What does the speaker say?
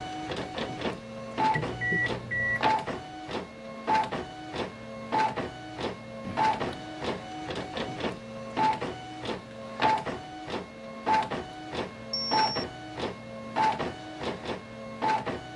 (no speech)